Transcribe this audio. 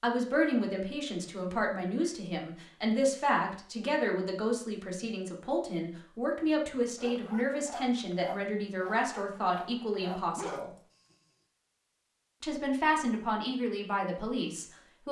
I was burning with impatience to impart my news to him, and this fact, together with the ghostly proceedings of Polton, worked me up to a state of nervous tension that rendered either rest or thought equally impossible. Which has been fastened upon eagerly by the police,